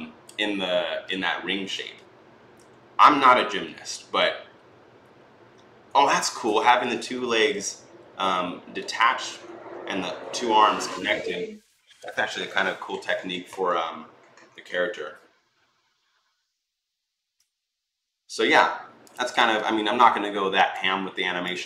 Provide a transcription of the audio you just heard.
in that ring shape. I'm not a gymnast, but oh, that's cool, having the two legs detached and the two arms connected. That's actually a kind of cool technique for the character. So yeah, that's kind of, I mean, I'm not going to go that ham with the animation.